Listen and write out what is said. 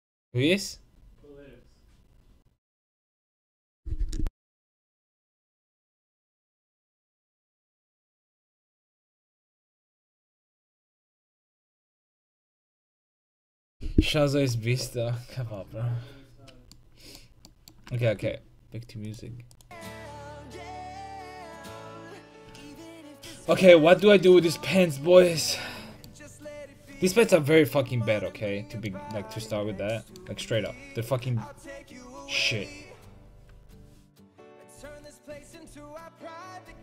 Весь? Shaza is beast though. Come on, bro. Okay. Back to music. Okay, what do I do with these pants, boys? These pants are very fucking bad, okay? To start with that. Like, straight up. They're fucking shit.